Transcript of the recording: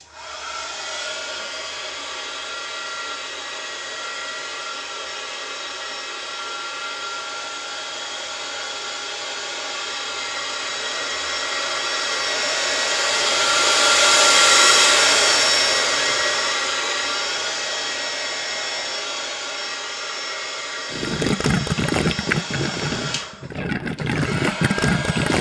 (no speech)